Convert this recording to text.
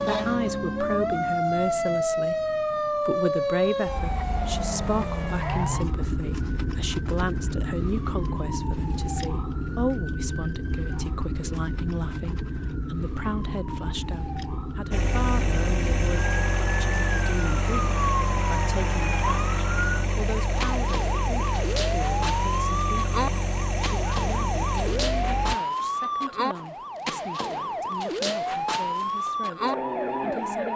Her eyes were probing her mercilessly, but with a brave effort she sparkled back in sympathy as she glanced at her new conquest for them to see. "Oh," responded Gertie, quick as lightning, laughing, and the proud head flashed out. Had her father only avoided the clutches of the demon drink by taking the plunge, or those powders that think like a fool when person thinking? She might now be hurling her courage second to none, listening to it and looking up and clearing his throat, and he said